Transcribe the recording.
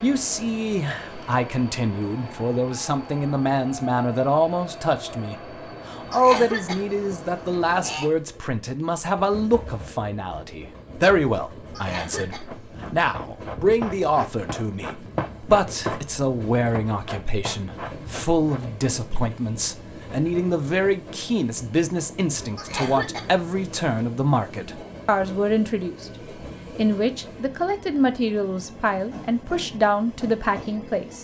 "You see," I continued, for there was something in the man's manner that almost touched me, "all that is needed is that the last words printed must have a look of finality." "Very well," I answered. "Now bring the author to me." But it's a wearing occupation, full of disappointments, and needing the very keenest business instinct to watch every turn of the market. Cars were introduced, in which the collected material was piled and pushed down to the packing place.